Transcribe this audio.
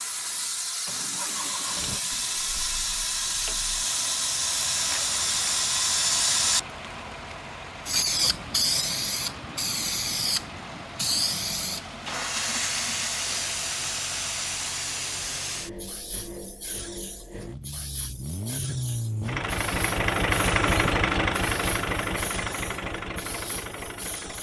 (no speech)